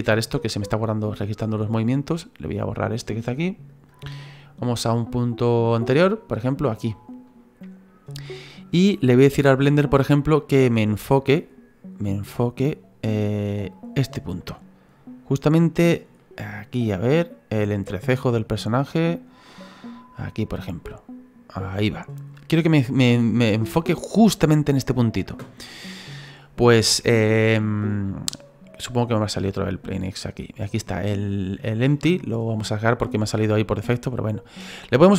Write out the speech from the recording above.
quitar esto que se me está guardando, registrando los movimientos. Le voy a borrar este que está aquí. Vamos a un punto anterior, por ejemplo, aquí. Y le voy a decir al Blender, por ejemplo, que me enfoque este punto. Justamente aquí, a ver, el entrecejo del personaje. Aquí, por ejemplo. Ahí va. Quiero que me enfoque justamente en este puntito. Pues supongo que me va a salir otra vez el PlaneX aquí. Aquí está el empty. Lo vamos a sacar porque me ha salido ahí por defecto, pero bueno. Le podemos